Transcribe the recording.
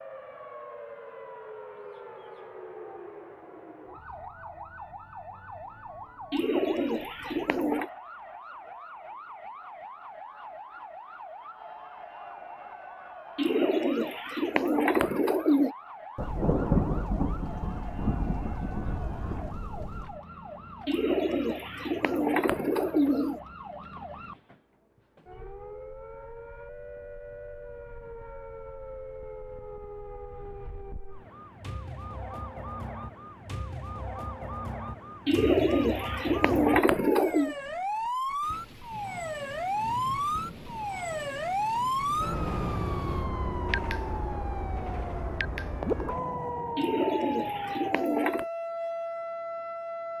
(no speech)